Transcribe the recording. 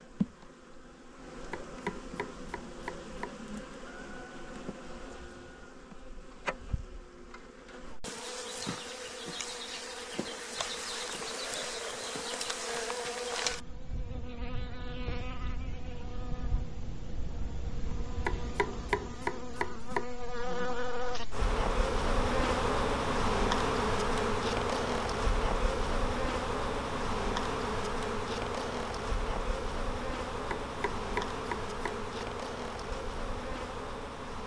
(no speech)